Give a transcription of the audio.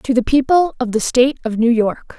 To the people of the state of New York.